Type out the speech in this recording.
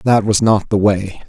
That was not the way.